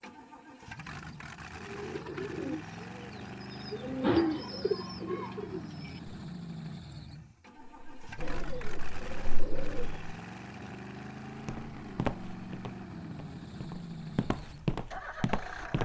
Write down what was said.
(no speech)